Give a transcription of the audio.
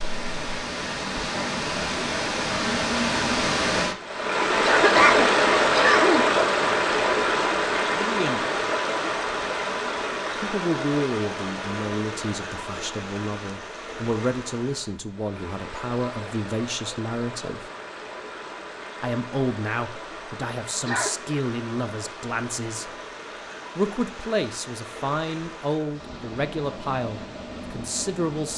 People were weary of the inanities of the fashionable novel, and were ready to listen to one who had a power of vivacious narrative. I am old now, but I have some skill in lovers' glances. Rookwood Place was a fine, old, irregular pile of considerable